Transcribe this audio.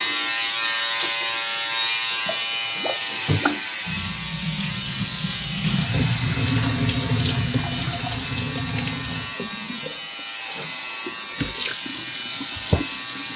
(no speech)